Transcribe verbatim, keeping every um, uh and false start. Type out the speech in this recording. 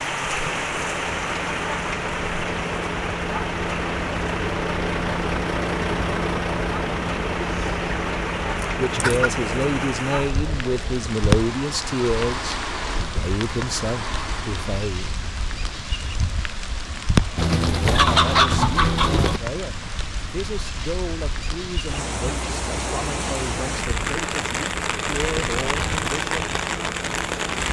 which bears his lady's name with his melodious tears, to bathe himself to fame. This is goal of trees and books that promontory whence the greatest leap pure or indifferent.